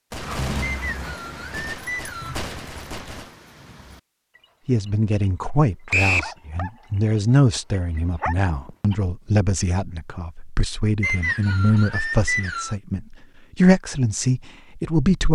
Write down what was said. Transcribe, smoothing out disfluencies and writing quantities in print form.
He has been getting quite drowsy, and there is no stirring him up now. Andrei Lebeziatnikov persuaded him in a murmur of fussy excitement. "Your Excellency, it will be to